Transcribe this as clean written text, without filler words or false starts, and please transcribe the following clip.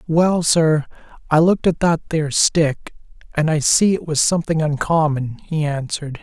Well, sir, I looked at that there stick, and I see it was something uncommon, he answered.